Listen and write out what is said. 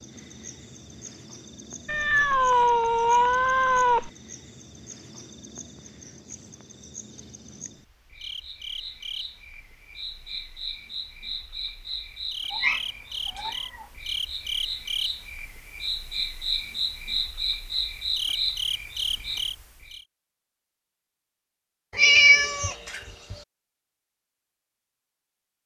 (no speech)